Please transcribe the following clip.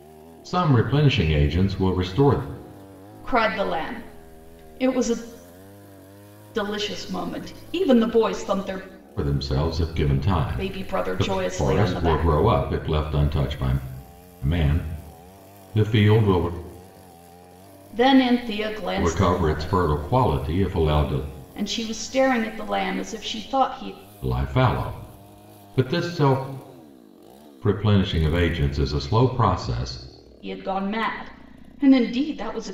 Some replenishing agents will restore them, cried the lamb. It was a delicious moment. Even the boys thumped their for themselves if given time. Baby brother joyously on the back. The forest will grow up if left untouched by man. The field will then Anthea glanced recover its fertile quality if allowed to, and she was staring at the lamb as if she thought he lie fallow. But this self-replenishing of agents is a slow process. He had gone mad, and indeed that was